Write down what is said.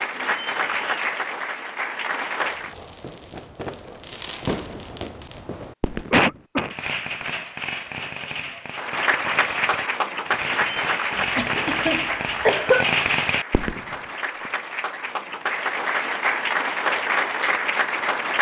(no speech)